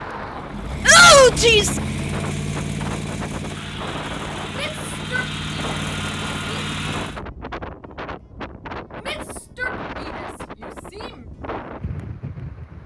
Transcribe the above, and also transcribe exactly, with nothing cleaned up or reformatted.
Oh, jeez!